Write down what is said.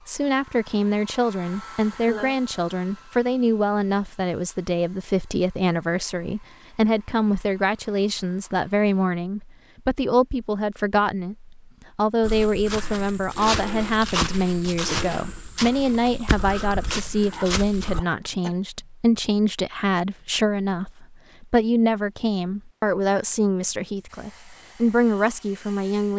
Soon after came their children, and their grandchildren, for they knew well enough that it was the day of the 50th anniversary, and had come with their gratulations that very morning. But the old people had forgotten it, although they were able to remember all that had happened many years ago. Many a night have I got up to see if the wind had not changed, and changed it had, sure enough. But you never came, without seeing Mr. Heathcliff, and bring a rescue for my young